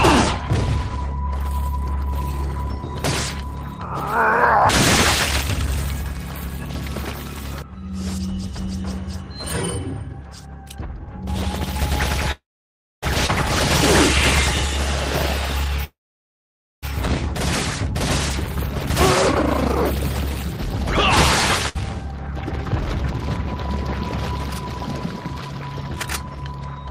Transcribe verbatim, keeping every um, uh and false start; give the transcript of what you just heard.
(no speech)